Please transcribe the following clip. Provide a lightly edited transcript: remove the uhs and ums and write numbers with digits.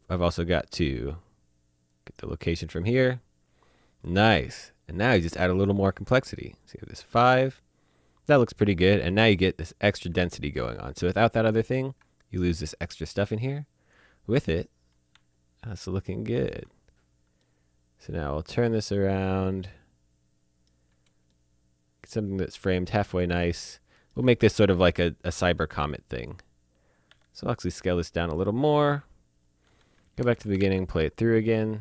I've also got to get the location from here. Nice. And now you just add a little more complexity. So you have this 5. That looks pretty good. And now you get this extra density going on. So without that other thing, you lose this extra stuff in here. With it, that's looking good. So now we'll turn this around. Get something that's framed halfway nice. We'll make this sort of like a Cyber Comet thing. So I'll actually scale this down a little more. Go back to the beginning, play it through again.